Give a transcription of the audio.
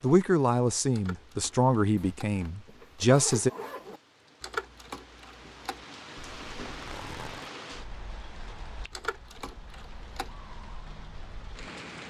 The weaker Lila seemed, the stronger he became, just as it...